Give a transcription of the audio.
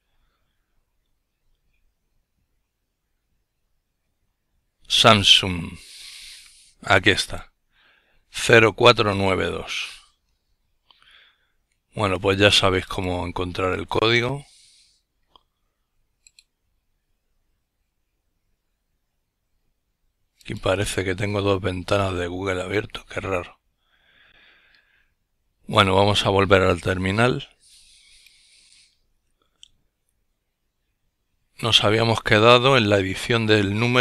Samsung. Aquí está. 0492. Bueno, pues ya sabéis cómo encontrar el código. Aquí parece que tengo dos ventanas de Google abiertas, qué raro. Bueno, vamos a volver al terminal. Nos habíamos quedado en la edición del número